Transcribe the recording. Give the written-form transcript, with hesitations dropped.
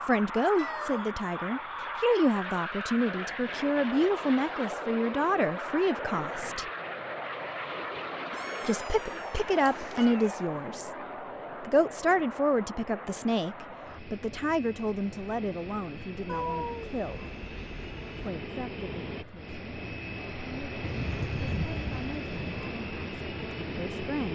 "Friend Goat," said the Tiger, "here you have the opportunity to procure a beautiful necklace for your daughter, free of cost. Just pick it up and it is yours." The Goat started forward to pick up the snake, but the Tiger told him to let it alone if he did not want to be killed. The boy accepted the invitation, and the Goat was started on their journey to the house of the Tiger's friend.